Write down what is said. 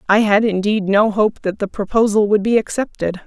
I had indeed no hope that the proposal would be accepted.